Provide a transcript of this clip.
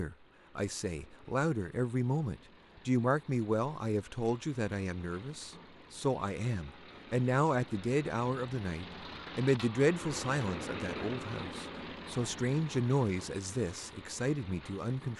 I say, louder every moment. Do you mark me well? I have told you that I am nervous. So I am. And now at the dead hour of the night, amid the dreadful silence of that old house, so strange a noise as this excited me to uncontrollable